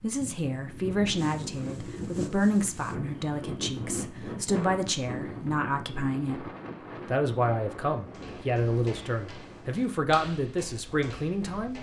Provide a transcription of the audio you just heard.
Mrs. Hare, feverish and agitated, with a burning spot on her delicate cheeks, stood by the chair, not occupying it. "That is why I have come," he added a little sternly. "Have you forgotten that this is spring cleaning time?